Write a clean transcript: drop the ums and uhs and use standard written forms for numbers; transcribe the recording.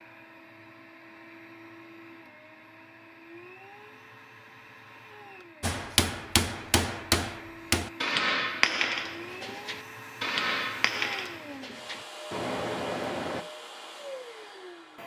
(no speech)